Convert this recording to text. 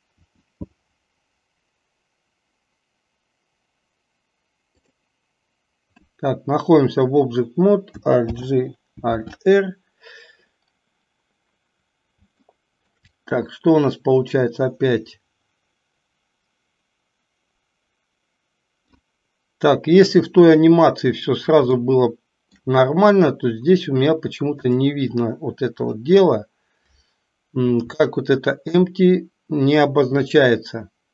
Так, находимся в Object Mode, Alt-G, Alt-R. Так, что у нас получается опять? Так, если в той анимации все сразу было нормально, то здесь у меня почему-то не видно вот этого дела. Как вот это empty не обозначается.